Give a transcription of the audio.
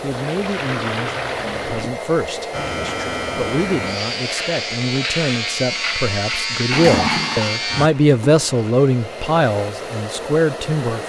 It made the Indians present first, but we did not expect any return except perhaps goodwill. There might be a vessel loading piles and squared timber